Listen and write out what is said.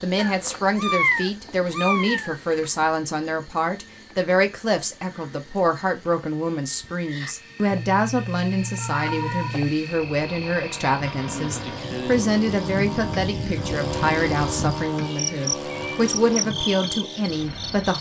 The men had sprung to their feet. There was no need for further silence on their part. The very cliffs echoed the poor heartbroken woman's screams, who had dazzled London society with her beauty, her wit, and her extravagances, presented a very pathetic picture of tired-out, suffering womanhood, which would have appealed to any but the